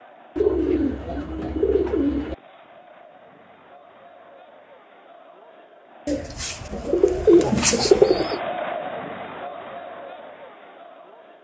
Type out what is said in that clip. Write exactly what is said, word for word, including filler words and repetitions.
(no speech)